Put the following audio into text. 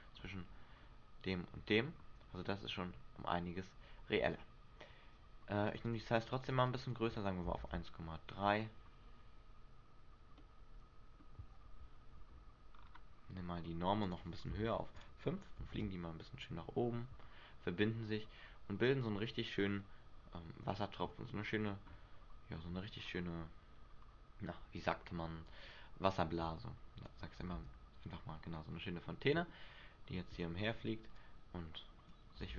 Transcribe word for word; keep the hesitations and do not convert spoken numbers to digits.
zwischen dem und dem. Also das ist schon um einiges reeller. Äh, ich nehme die Size trotzdem mal ein bisschen größer, sagen wir mal auf eins Komma drei. Nehmen mal die Normal noch ein bisschen höher auf fünf. Dann fliegen die mal ein bisschen schön nach oben, verbinden sich und bilden so einen richtig schönen ähm, Wassertropfen. So eine schöne, ja, so eine richtig schöne, na, wie sagt man, Wasserblase. Da sag's immer einfach mal, genau, so eine schöne Fontäne, die jetzt hier umherfliegt und sich